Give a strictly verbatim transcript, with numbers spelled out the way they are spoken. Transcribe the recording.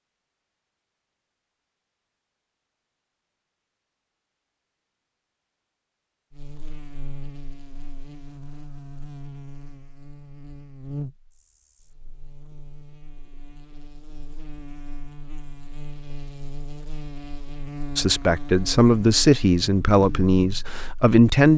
Suspected some of the cities in Peloponnese of intending